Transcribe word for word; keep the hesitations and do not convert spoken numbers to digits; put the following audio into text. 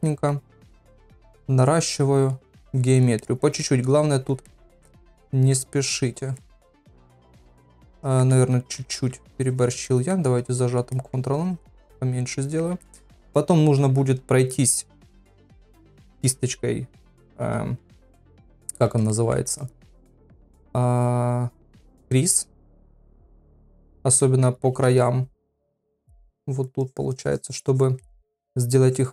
наращиваю геометрию по чуть-чуть. Главное тут не спешите. А, наверное, чуть-чуть переборщил я. Давайте зажатым контролом поменьше сделаю. Потом нужно будет пройтись кисточкой, э, как он называется, э, криз, особенно по краям. Вот тут получается, чтобы сделать их